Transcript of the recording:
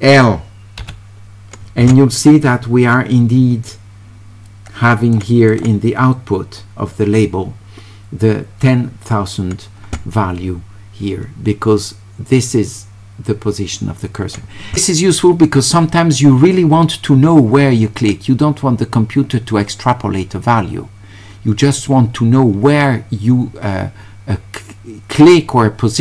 L. And you'll see that we are indeed having here in the output of the label the 10,000 value here, because this is the position of the cursor. This is useful because sometimes you really want to know where you click. You don't want the computer to extrapolate a value. You just want to know where you click or position